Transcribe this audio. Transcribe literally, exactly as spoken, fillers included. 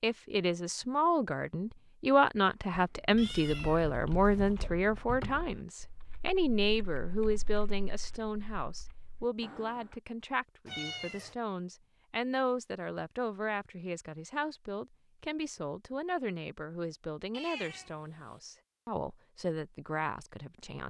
If it is a small garden, you ought not to have to empty the boiler more than three or four times. Any neighbor who is building a stone house will be glad to contract with you for the stones, and those that are left over after he has got his house built can be sold to another neighbor who is building another stone house, so that the grass could have a chance.